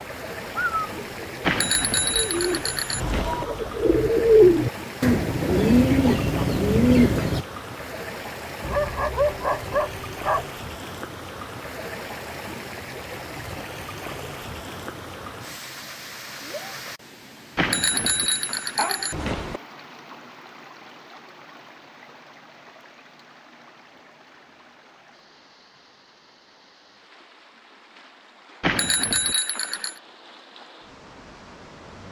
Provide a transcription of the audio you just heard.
(no speech)